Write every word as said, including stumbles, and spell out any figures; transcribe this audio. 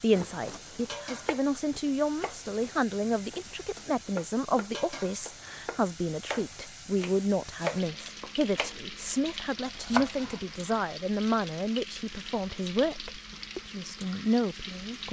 the insight it has given us into your masterly handling of the intricate mechanism of the office has been a treat we would not have missed. Hitherto, Smith had left nothing to be desired in the manner in which he performed his work. Interesting, no, Pierre.